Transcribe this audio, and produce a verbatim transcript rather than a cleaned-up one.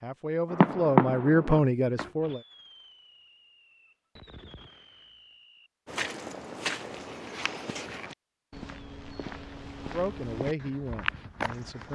Halfway over the flow, my rear pony got his foreleg. Broke and away he went.